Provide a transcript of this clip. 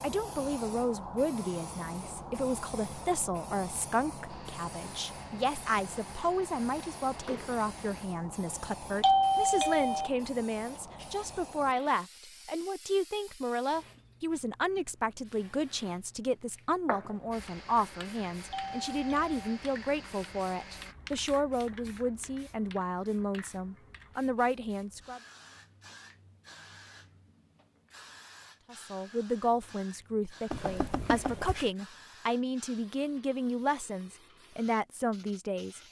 I don't believe a rose would be as nice if it was called a thistle or a skunk cabbage. Yes, I suppose I might as well take her off your hands, Miss Cuthbert. Mrs. Lynde came to the manse just before I left. And what do you think, Marilla? He was an unexpectedly good chance to get this unwelcome orphan off her hands, and she did not even feel grateful for it. The shore road was woodsy and wild and lonesome. On the right hand, scrub tussle with the gulf winds grew thickly. As for cooking, I mean to begin giving you lessons, and that some of these days.